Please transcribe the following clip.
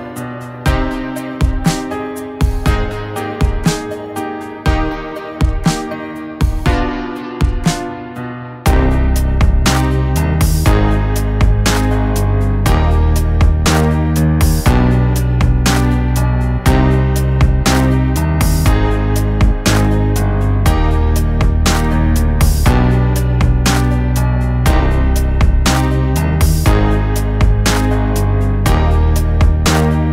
(no speech)